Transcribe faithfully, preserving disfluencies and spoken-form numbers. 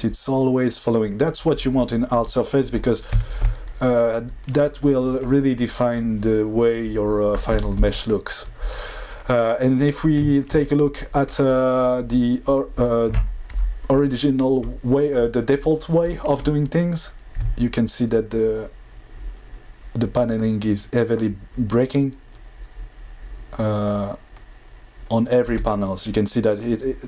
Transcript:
it's always following. That's what you want in alt surface, because uh, that will really define the way your uh, final mesh looks. Uh, and if we take a look at uh, the uh, original way, uh, the default way of doing things, you can see that the the paneling is heavily breaking uh, on every panel. So you can see that it, it